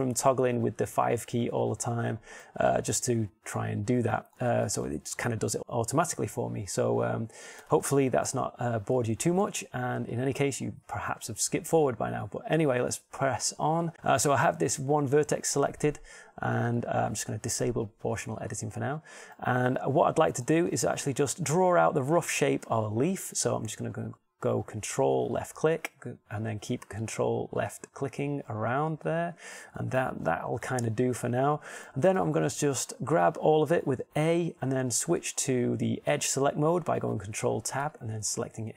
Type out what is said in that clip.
from toggling with the 5 key all the time just to try and do that. So it just kind of does it automatically for me. So hopefully that's not bored you too much, and in any case you perhaps have skipped forward by now. But anyway, let's press on. So I have this one vertex selected, and I'm just going to disable proportional editing for now. And what I'd like to do is actually just draw out the rough shape of a leaf. So I'm just going to go Control left click and then keep Control left clicking around there, and that'll kind of do for now. And then I'm going to just grab all of it with A and then switch to the edge select mode by going Control Tab and then selecting